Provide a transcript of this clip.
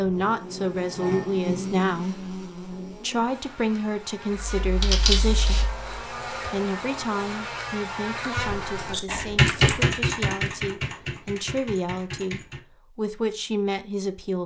though not so resolutely as now, tried to bring her to consider their position, and every time he had been confronted by the same superficiality and triviality with which she met his appeal